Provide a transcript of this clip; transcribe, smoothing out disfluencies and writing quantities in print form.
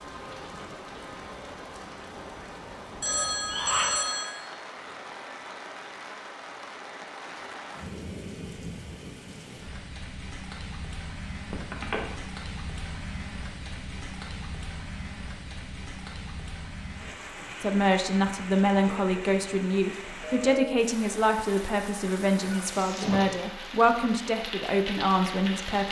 Submerged in that of the melancholy, ghost-ridden youth, who, dedicating his life to the purpose of avenging his father's murder, welcomed death with open arms when his purpose